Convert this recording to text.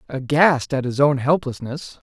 Aghast at his own helplessness,